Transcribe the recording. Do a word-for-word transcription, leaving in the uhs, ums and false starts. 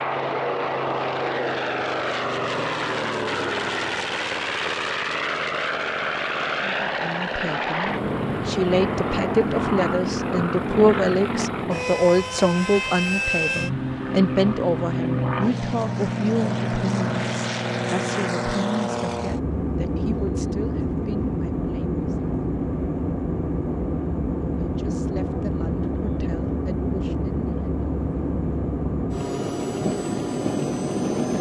She laid the packet of letters and the poor relics of the old songbook on the table, and bent over him. "We talk of your opinions. Does your opinions forget that he would still have been my blameless?" I just left the London hotel and pushed in the